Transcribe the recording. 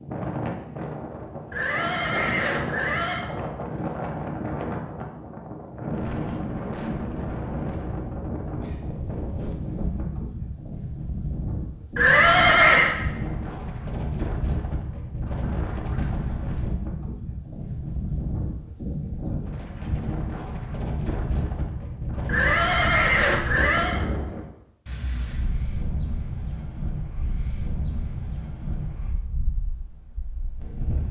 (no speech)